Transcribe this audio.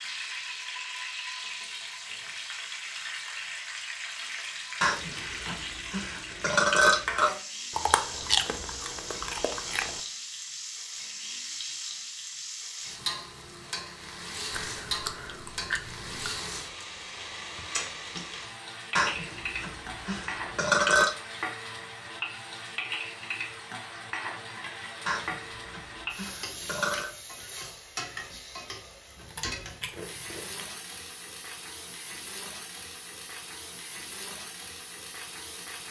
(no speech)